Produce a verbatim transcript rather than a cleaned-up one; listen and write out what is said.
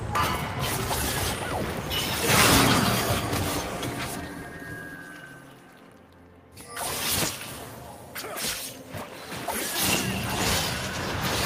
(no speech)